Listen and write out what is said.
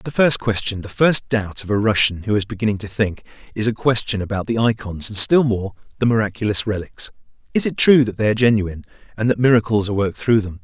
The first question, the first doubt of a Russian who is beginning to think, is a question about the icons and still more, the miraculous relics. Is it true that they are genuine and that miracles are worked through them?